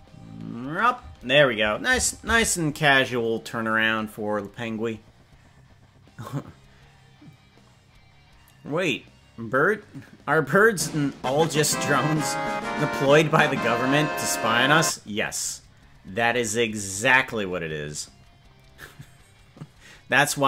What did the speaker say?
Up. There we go. Nice and casual turnaround for Penguin. Wait, are birds all just drones deployed by the government to spy on us? Yes. That is exactly what it is. That's why